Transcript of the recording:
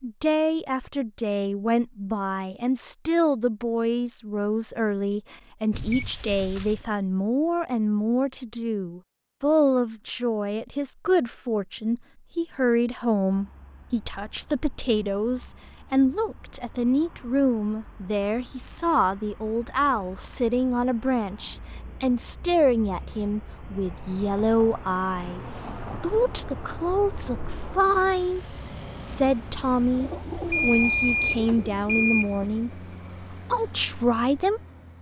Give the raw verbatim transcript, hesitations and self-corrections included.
Day after day went by, and still the boys rose early, and each day they found more and more to do. Full of joy at his good fortune, he hurried home. He touched the potatoes, and looked at the neat room. There he saw the old owl sitting on a branch, and staring at him with yellow eyes. "Don't the clothes look fine?" said Tommy, when he came down in the morning. "I'll try them.